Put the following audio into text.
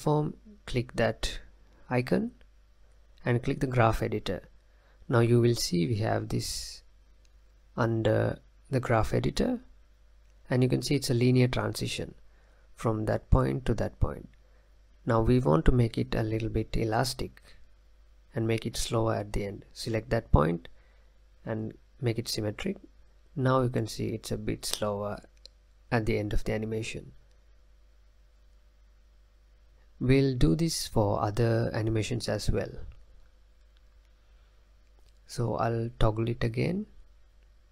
form, click that icon and click the graph editor. Now you will see we have this under the graph editor, and you can see it's a linear transition from that point to that point. Now we want to make it a little bit elastic and make it slower at the end. Select that point and make it symmetric. Now you can see it's a bit slower at the end of the animation. We'll do this for other animations as well. So I'll toggle it again